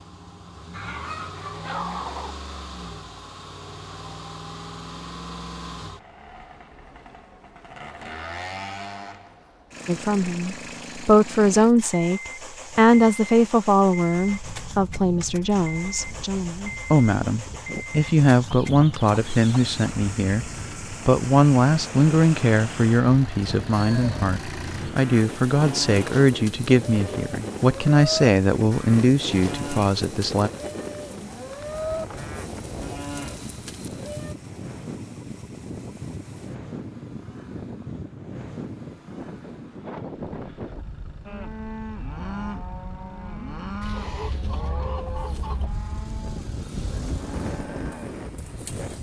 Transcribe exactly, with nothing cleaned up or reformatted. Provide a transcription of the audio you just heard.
From him, both for his own sake and as the faithful follower of plain Mister Jones. Gentlemen. Oh, madam, if you have but one thought of him who sent me here, but one last lingering care for your own peace of mind and heart, I do, for God's sake, urge you to give me a hearing. What can I say that will induce you to pause at this letter?